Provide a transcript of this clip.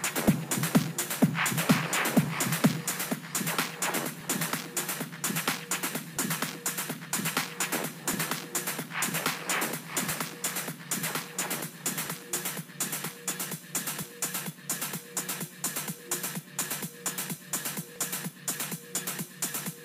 (no speech)